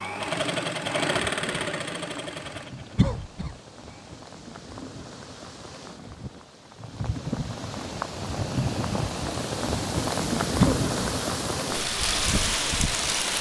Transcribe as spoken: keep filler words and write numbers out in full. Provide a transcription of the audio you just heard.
(no speech)